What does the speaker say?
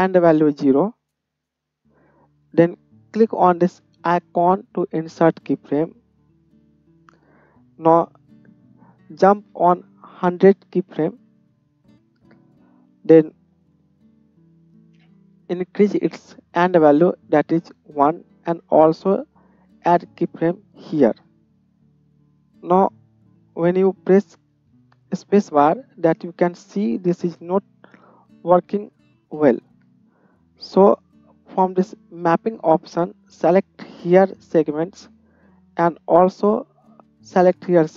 and the value is 0. Then click on this icon to insert keyframe. Now jump on 100 keyframe. Then increase its and value, that is 1, and also add keyframe here. Now when you press spacebar, that you can see this is not working well. So from this mapping option, select here segments and also select here